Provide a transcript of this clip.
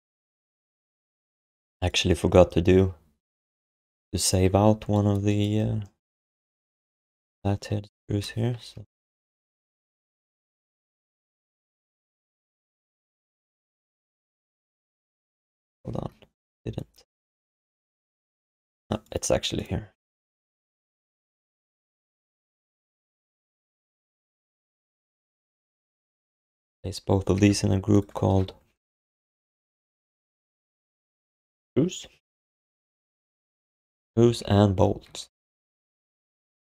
Actually forgot to save out one of the flathead screws here. So hold on, didn't. No, it's actually here. Place both of these in a group called screws and bolts.